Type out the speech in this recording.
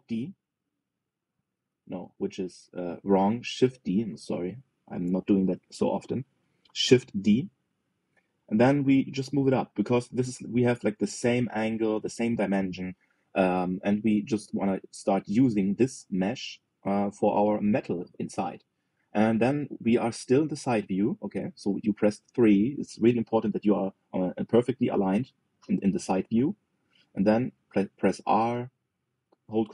D. No, which is wrong. Shift D. I'm sorry, I'm not doing that so often. Shift D. And then we just move it up because we have like the same angle, the same dimension, and we just want to start using this mesh for our metal inside. And then we are still in the side view. Okay, so you press 3. It's really important that you are perfectly aligned in the side view. And then press R, hold